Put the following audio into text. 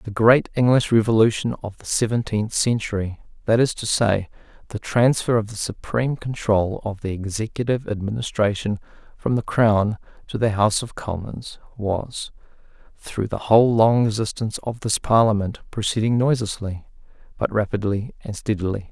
the Great English Revolution of the 17th century, that is to say, the transfer of the supreme control of the executive administration from the Crown to the House of Commons, was, through the whole long existence of this Parliament, proceeding noiselessly, but rapidly and steadily.